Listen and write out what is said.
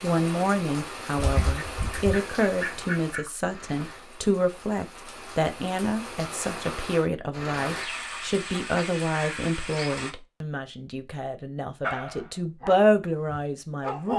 One morning, however, it occurred to Mrs. Sutton to reflect that Anna, at such a period of life, should be otherwise employed. Imagine Duke cared enough about it to burglarize my room.